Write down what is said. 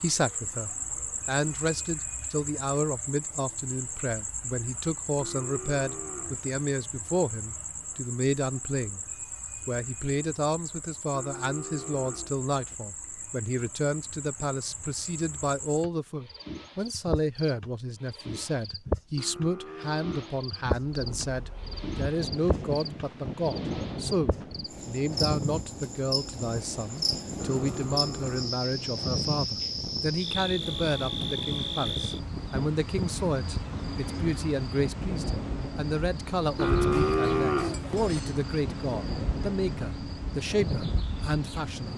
He sat with her, and rested till the hour of mid-afternoon prayer, when he took horse and repaired with the emirs before him to the Maidan plain, where he played at arms with his father and his lords till nightfall, when he returned to the palace preceded by all the folk. When Saleh heard what his nephew said, he smote hand upon hand and said, "There is no God but the God. So, name thou not the girl to thy son, till we demand her in marriage of her father." Then he carried the bird up to the king's palace, and when the king saw it, its beauty and grace pleased him, and the red colour of its beak and legs. Glory to the great God, the Maker, the Shaper, and Fashioner.